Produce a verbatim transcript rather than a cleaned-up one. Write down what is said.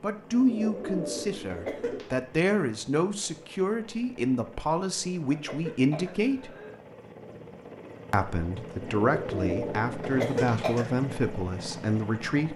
But do you consider that there is no security in the policy which we indicate? Happened that directly after the Battle of Amphipolis and the retreat